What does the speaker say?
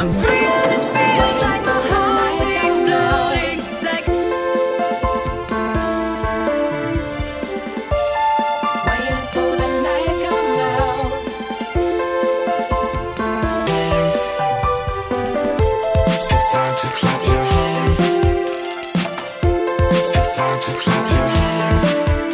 I'm free and it feels like my heart's exploding. Like waiting for the night to come out. Hands. It's time to clap your hands. It's time to clap your hands.